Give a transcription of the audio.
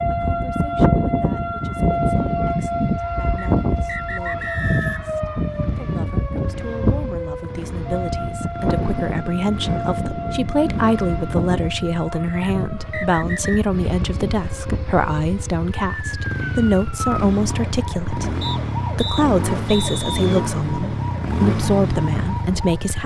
a conversation with that which is in itself excellent, magnanimous, lowly, and just. The lover comes to a warmer love of these nobilities, and a quicker apprehension of them. She played idly with the letter she held in her hand, balancing it on the edge of the desk, her eyes downcast. The notes are almost articulate. The clouds have faces as he looks on them, and absorb the man, and make his